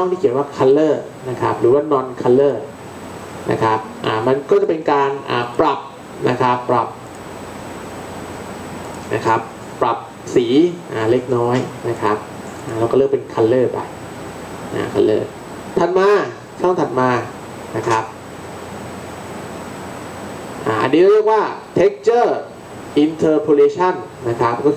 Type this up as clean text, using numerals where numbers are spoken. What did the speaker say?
ที่เขียนว่า color นะครับหรือว่า non color นะครับมันก็จะเป็นการปรับนะครับปรับสีเล็กน้อยนะครับเราก็เลือกเป็น color ไปcolor ถัดมาช่องถัดมานะครับอันนี้เรียกว่า texture interpolation นะครับ